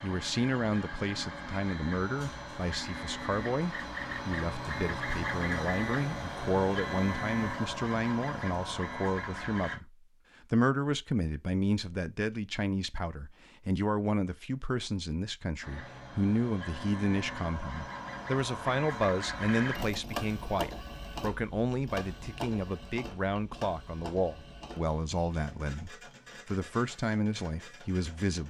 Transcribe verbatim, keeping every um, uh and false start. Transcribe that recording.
You were seen around the place at the time of the murder by Cephas Carboy. You left a bit of paper in the library. You quarreled at one time with Mister Langmore and also quarreled with your mother. The murder was committed by means of that deadly Chinese powder, and you are one of the few persons in this country who knew of the heathenish compound. There was a final buzz, and then the place became quiet, broken only by the ticking of a big round clock on the wall. Well as all that, Lennon. For the first time in his life, he was visibly